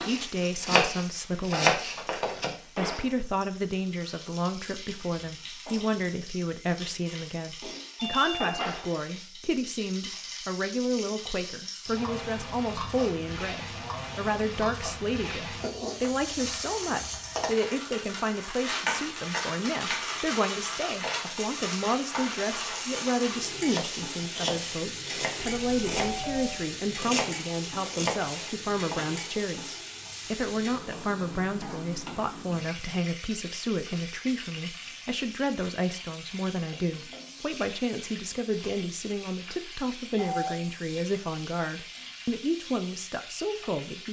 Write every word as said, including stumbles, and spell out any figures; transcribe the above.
Each day saw some slip away. As Peter thought of the dangers of the long trip before them, he wondered if he would ever see them again. In contrast with Glory, Kitty seemed a regular little Quaker, for he was dressed almost wholly in gray, a rather dark slaty gray. They like her so much that if they can find a place to suit them for a nest, they're going to stay. A flock of modestly dressed, yet rather distinguished-looking feathered folk had alighted in a cherry tree and promptly began to help themselves to Farmer Brown's cherries. If it were not that Farmer Brown's boy is thoughtful enough to hang a piece of suet in a tree for me, I should dread those ice storms more than I do. Quite by chance he discovered Dandy sitting on the tip-top of an evergreen tree as if on guard, and each one was stuffed so full that he